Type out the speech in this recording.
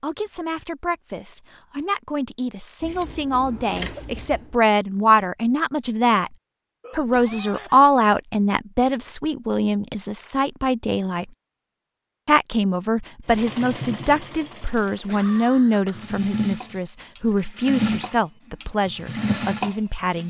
I'll get some after breakfast. I'm not going to eat a single thing all day except bread and water, and not much of that. Her roses are all out, and that bed of Sweet William is a sight by daylight. Pat came over, but his most seductive purrs won no notice from his mistress, who refused herself the pleasure of even patting